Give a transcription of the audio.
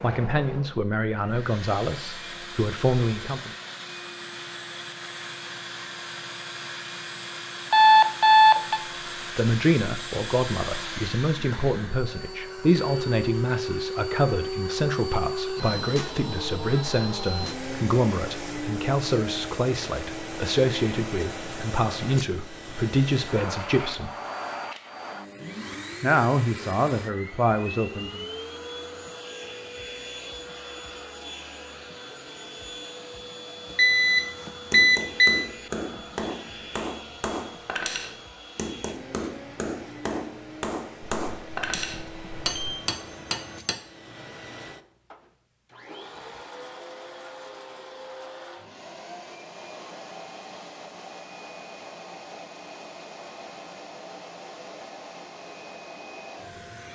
My companions were Mariano Gonzalez, who had formerly accompanied. The Madrina, or godmother, is the most important personage. These alternating masses are covered in the central parts by a great thickness of red sandstone, conglomerate, and calcareous clay slate, associated with, and passing into, prodigious beds of gypsum. Now he saw that her reply was open to me.